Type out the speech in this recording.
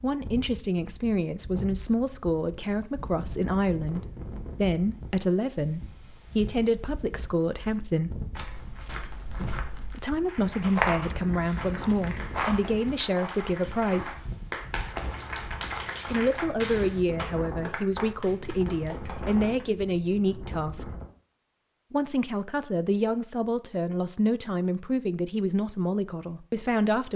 One interesting experience was in a small school at Carrickmacross in Ireland. Then, at 11, he attended public school at Hampton. The time of Nottingham Fair had come round once more, and again the sheriff would give a prize. In a little over a year, however, he was recalled to India, and there given a unique task. Once in Calcutta, the young subaltern lost no time in proving that he was not a mollycoddle. It was found afterwards